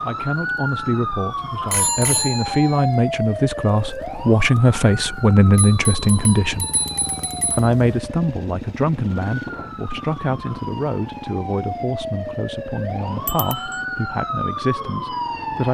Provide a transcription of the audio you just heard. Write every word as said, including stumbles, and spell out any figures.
I cannot honestly report that I have ever seen a feline matron of this class washing her face when in an interesting condition, and I made a stumble like a drunken man, or struck out into the road to avoid a horseman close upon me on the path, who had no existence,